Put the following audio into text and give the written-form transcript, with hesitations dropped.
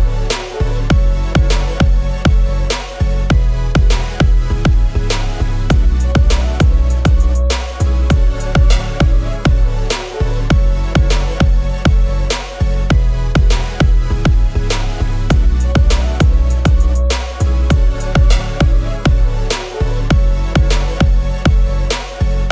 (no speech)